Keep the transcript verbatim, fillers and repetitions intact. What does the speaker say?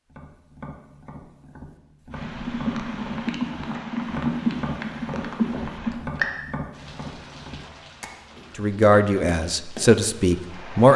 To regard you as, so to speak, more